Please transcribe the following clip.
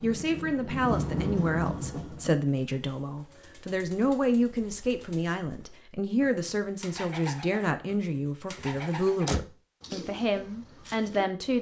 "You're safer in the palace than anywhere else," said the major domo, "for there's no way you can escape from the island, and here the servants and soldiers dare not injure you for fear of the Boolooroo." And for him, and them too